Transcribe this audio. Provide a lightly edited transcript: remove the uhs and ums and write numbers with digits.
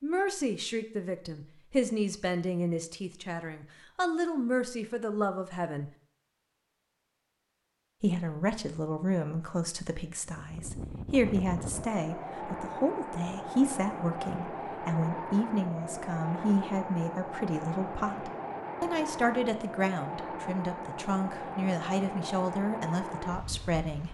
"Mercy!" shrieked the victim, his knees bending and his teeth chattering. "A little mercy for the love of heaven!" He had a wretched little room close to the pigsties. Here he had to stay, but the whole day he sat working, and when evening was come, he had made a pretty little pot. Then I started at the ground, trimmed up the trunk near the height of my shoulder, and left the top spreading.